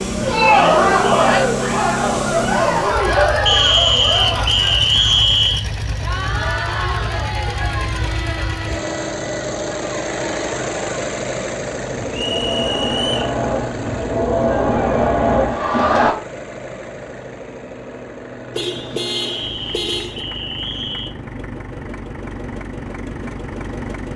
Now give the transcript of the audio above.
(no speech)